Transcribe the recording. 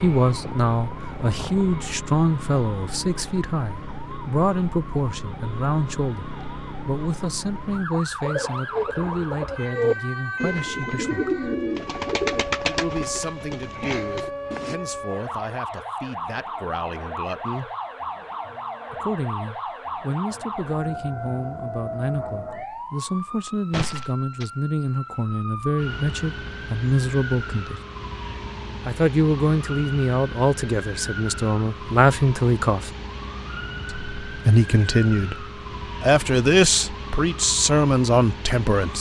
He was now a huge, strong fellow of 6 feet high, broad in proportion and round-shouldered, but with a simpering boy's face and a curly light hair that gave him quite a sheepish look. It will be something to do if henceforth I have to feed that growling glutton. Accordingly, when Mr. Peggotty came home about 9 o'clock, this unfortunate Mrs. Gummidge was knitting in her corner in a very wretched and miserable condition. "I thought you were going to leave me out altogether," said Mr. Omer, laughing till he coughed. And he continued, "After this, preach sermons on temperance.